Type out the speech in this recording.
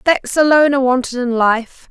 Dexalona wanted in life